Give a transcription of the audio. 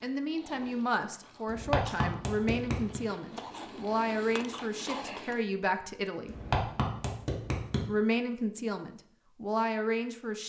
In the meantime, you must, for a short time, remain in concealment, while I arrange for a ship to carry you back to Italy. Remain in concealment, while I arrange for a ship